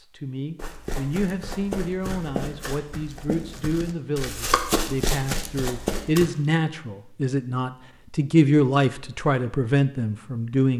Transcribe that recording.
to me, when you have seen with your own eyes what these brutes do in the villages they pass through. It is natural, is it not, to give your life to try to prevent them from doing